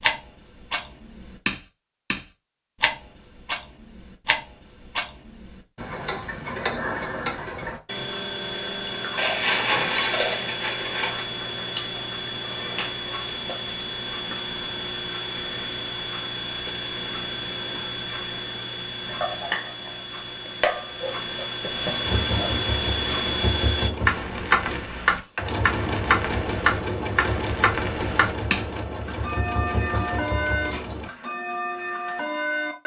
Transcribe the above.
(no speech)